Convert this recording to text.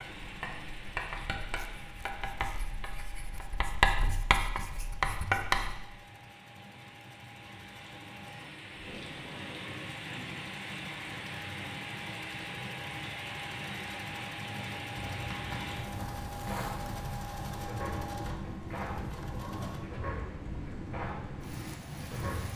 (no speech)